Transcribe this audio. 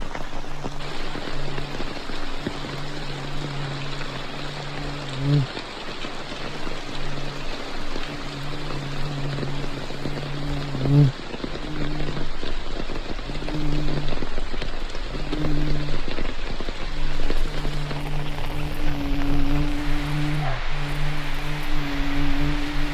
(no speech)